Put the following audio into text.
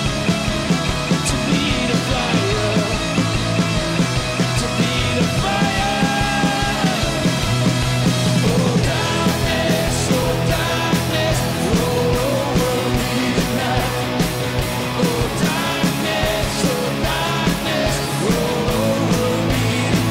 (no speech)